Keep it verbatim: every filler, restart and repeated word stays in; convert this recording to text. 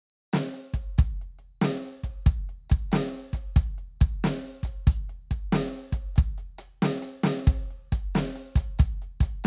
(no speech)